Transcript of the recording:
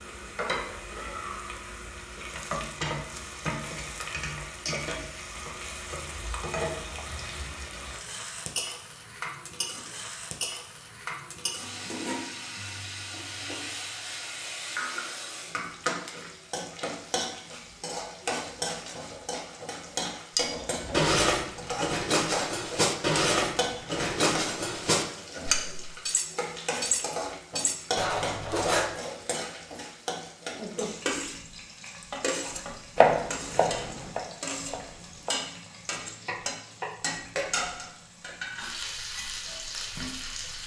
(no speech)